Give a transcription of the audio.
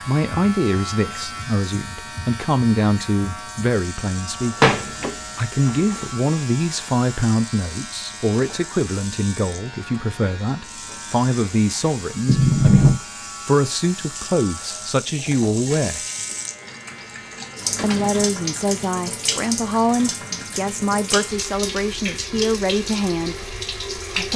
My idea is this, I resumed, and calming down to very plain speaking. I can give one of these £5 notes, or its equivalent in gold, if you prefer that, 5 of these sovereigns, for a suit of clothes such as you all wear. And letters, and says I, Grandpa Holland, guess my birthday celebration is here ready to hand.